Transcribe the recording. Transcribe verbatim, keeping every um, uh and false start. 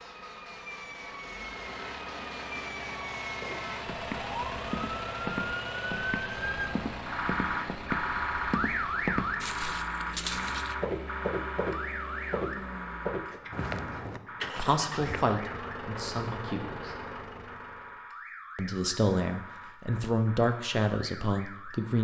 Possible fight with some accused. Into the still air, and throwing dark shadows upon the green